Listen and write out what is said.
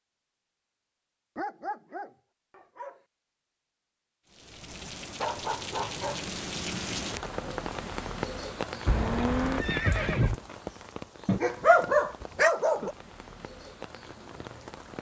(no speech)